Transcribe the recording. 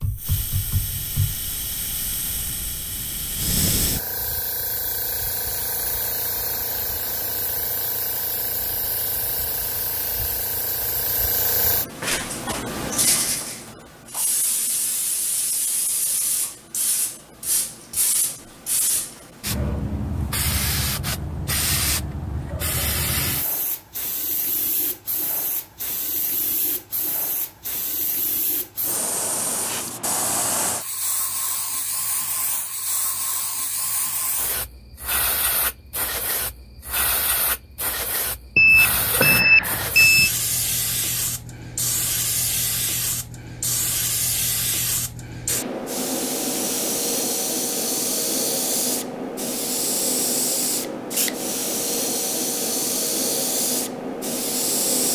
(no speech)